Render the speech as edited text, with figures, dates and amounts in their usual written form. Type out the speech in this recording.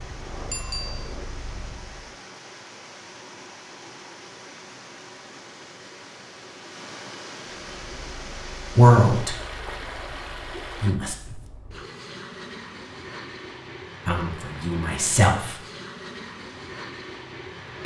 World, you must come for you myself.